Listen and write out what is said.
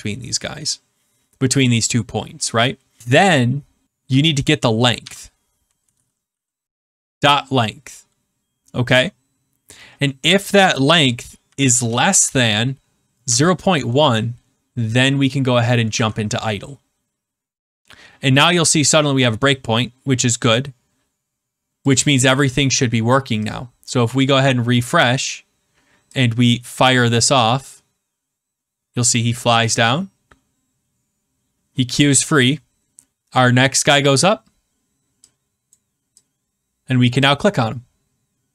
between these guys, between these 2 points, right? Then you need to get the length. Dot length. Okay? And if that length is less than 0.1, then we can go ahead and jump into idle. And now you'll see suddenly we have a breakpoint, which is good, which means everything should be working now. So if we go ahead and refresh and we fire this off, you'll see he flies down. He queues free. Our next guy goes up. And we can now click on him.